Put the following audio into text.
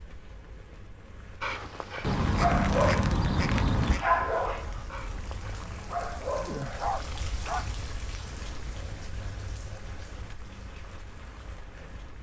(no speech)